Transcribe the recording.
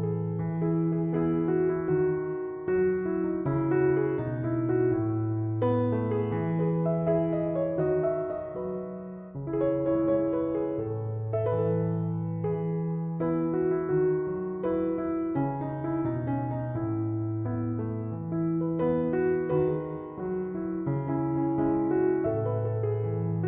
(no speech)